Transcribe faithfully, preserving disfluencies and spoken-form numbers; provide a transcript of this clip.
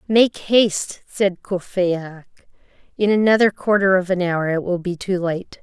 "Make haste," said Courfeyrac. "In another quarter of an hour it will be too late."